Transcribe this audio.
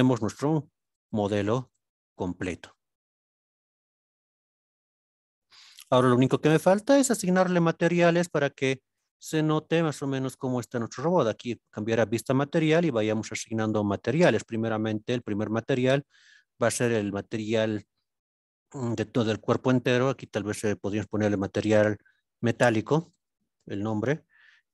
tenemos nuestro modelo completo. Ahora lo único que me falta es asignarle materiales para que se note más o menos cómo está nuestro robot. Aquí cambiar a vista material y vayamos asignando materiales. Primeramente, el primer material va a ser el material de todo el cuerpo entero. Aquí tal vez podríamos ponerle material metálico, el nombre.